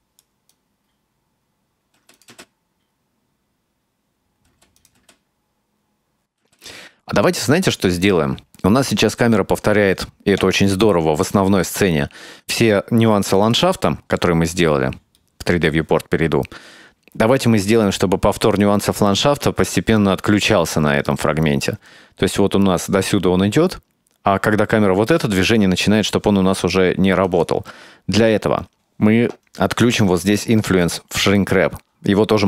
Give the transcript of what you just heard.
А давайте, знаете, что сделаем? У нас сейчас камера повторяет, и это очень здорово, в основной сцене все нюансы ландшафта, которые мы сделали. В 3D Viewport перейду. Давайте мы сделаем, чтобы повтор нюансов ландшафта постепенно отключался на этом фрагменте. То есть вот у нас до сюда он идет, а когда камера вот это движение начинает, чтобы он у нас уже не работал. Для этого мы отключим вот здесь Influence в Shrink Wrap. Его тоже